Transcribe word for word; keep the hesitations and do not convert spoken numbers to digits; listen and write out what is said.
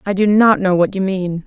I do not know what you mean.